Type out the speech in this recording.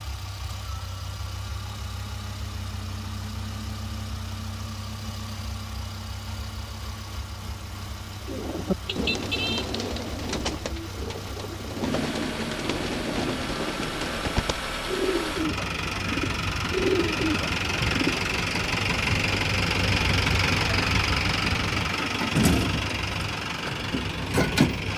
(no speech)